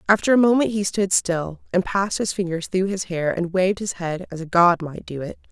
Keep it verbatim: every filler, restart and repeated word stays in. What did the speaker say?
After a moment he stood still and passed his fingers through his hair and waved his head as a god might do it.